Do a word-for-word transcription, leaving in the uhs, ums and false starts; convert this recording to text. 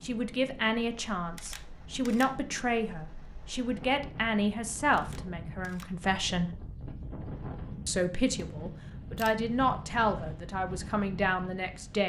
She would give Annie a chance. She would not betray her. She would get Annie herself to make her own confession. So pitiable, but I did not tell her that I was coming down the next day